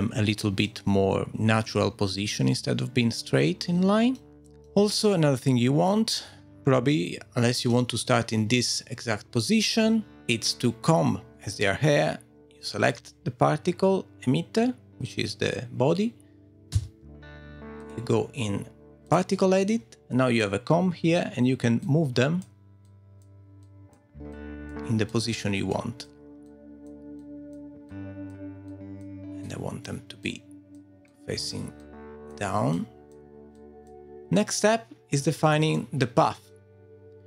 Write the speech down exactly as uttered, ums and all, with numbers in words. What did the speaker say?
a little bit more natural position instead of being straight in line. Also, another thing you want, probably, unless you want to start in this exact position, it's to comb as they are here. You select the particle emitter, which is the body. You go in particle edit, and now you have a comb here, and you can move them in the position you want. And I want them to be facing down. Next step is defining the path.